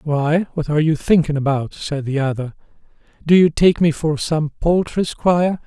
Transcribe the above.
"Why, what are you thinking about?" said the other. "Do you take me for some paltry squire?